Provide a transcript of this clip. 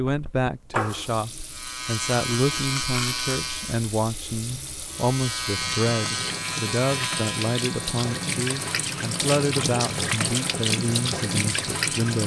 He went back to his shop and sat looking upon the church and watching, almost with dread, the doves that lighted upon its roof and fluttered about and beat their wings against its window.